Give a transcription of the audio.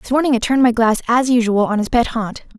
This morning I turned my glass as usual on his pet haunt,